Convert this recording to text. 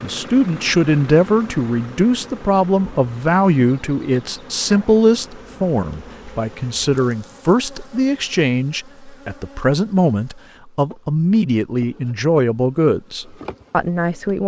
The student should endeavor to reduce the problem of value to its simplest form by considering first the exchange, at the present moment, of immediately enjoyable goods. A nice sweet